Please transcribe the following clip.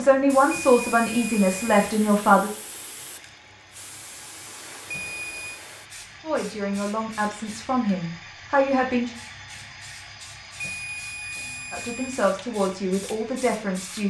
There's only one source of uneasiness left in your father's void during your long absence from him. How you have been conducted themselves towards you with all the deference due